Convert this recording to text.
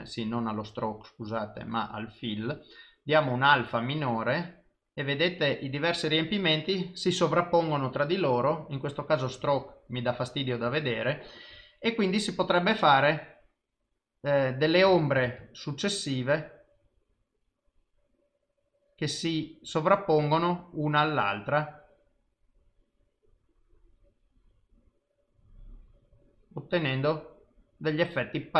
sì, non allo stroke, scusate, ma al fill, diamo un alfa minore e vedete i diversi riempimenti si sovrappongono tra di loro. In questo caso stroke mi dà fastidio da vedere e quindi si potrebbe fare delle ombre successive che si sovrappongono una all'altra, ottenendo degli effetti